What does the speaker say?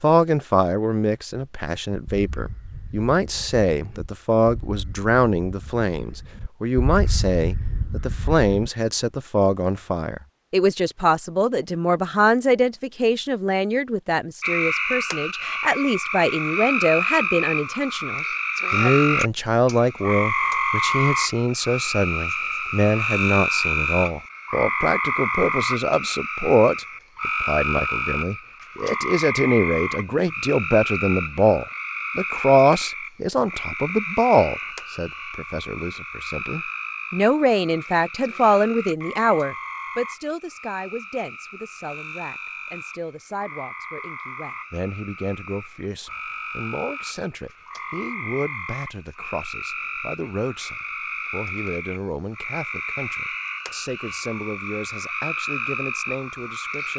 Fog and fire were mixed in a passionate vapor. You might say that the fog was drowning the flames, or you might say that the flames had set the fog on fire. It was just possible that de Morbihan's identification of Lanyard with that mysterious personage, at least by innuendo, had been unintentional. The new and childlike world which he had seen so suddenly, men had not seen at all. "For practical purposes of support," replied Michael grimly, "it is at any rate a great deal better than the ball." "The cross is on top of the ball," said Professor Lucifer simply. No rain, in fact, had fallen within the hour, but still the sky was dense with a sullen wrack, and still the sidewalks were inky wet. Then he began to grow fiercer and more eccentric. He would batter the crosses by the roadside, for he lived in a Roman Catholic country. The sacred symbol of yours has actually given its name to a description